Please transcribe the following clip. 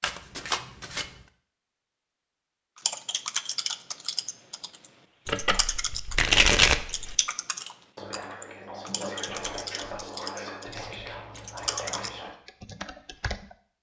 (no speech)